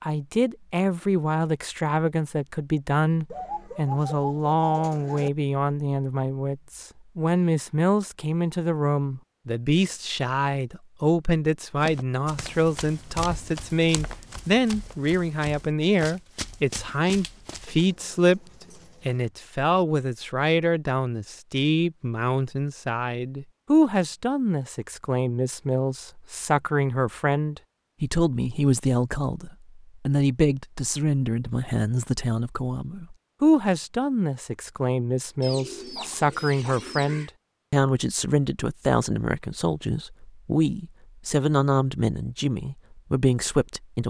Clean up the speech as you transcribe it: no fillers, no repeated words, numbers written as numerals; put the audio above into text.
I did every wild extravagance that could be done and was a long way beyond the end of my wits when Miss Mills came into the room. The beast shied, opened its wide nostrils and tossed its mane. Then, rearing high up in the air, its hind feet slipped, and it fell with its rider down the steep mountainside. "Who has done this?" exclaimed Miss Mills, succoring her friend. "He told me he was the alcalde, and that he begged to surrender into my hands the town of Coamo." "Who has done this?" exclaimed Miss Mills, succoring her friend. "The town which had surrendered to 1,000 American soldiers. We, 7 unarmed men and Jimmy, were being swept into